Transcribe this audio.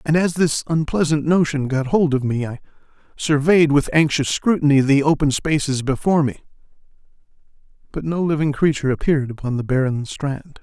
and as this unpleasant notion got hold of me, I surveyed with anxious scrutiny the open spaces before me. But no living creature appeared upon the barren strand.